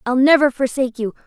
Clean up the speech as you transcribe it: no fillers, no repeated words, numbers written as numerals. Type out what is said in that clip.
I'll never forsake you